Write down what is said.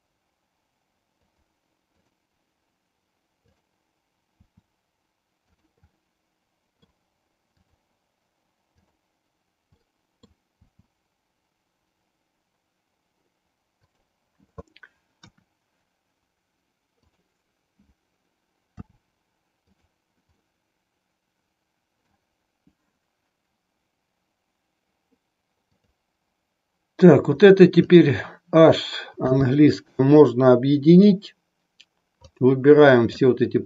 Так, вот это теперь H английское можно объединить. Выбираем все вот эти